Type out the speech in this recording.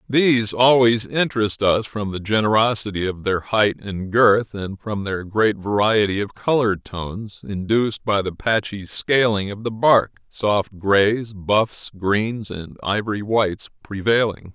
These always interest us from the generosity of their height and girth and from their great variety of color tones induced by the patchy scaling of the bark, soft grays, buffs, greens, and ivory whites prevailing.